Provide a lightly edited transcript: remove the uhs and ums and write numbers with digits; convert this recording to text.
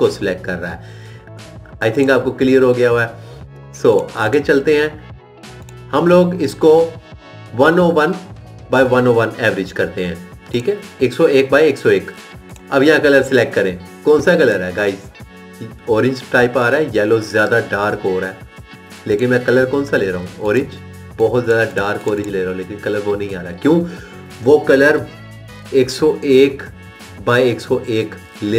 को सिलेक्ट कर रहा है। आई थिंक आपको क्लियर हो गया हुआ है। सो आगे चलते हैं, हम लोग इसको 101/101 एवरेज करते हैं, ठीक है, 101/101। अब यहाँ कलर सिलेक्ट करें, कौन सा कलर है गाइस, ऑरेंज टाइप आ रहा है, येलो ज़्यादा डार्क हो रहा है, लेकिन मैं कलर कौन सा ले रहा हूँ, ऑरेंज, बहुत ज़्यादा डार्क ऑरेंज ले रहा हूँ, लेकिन कलर वो नहीं आ रहा। क्यों, वो कलर 101/101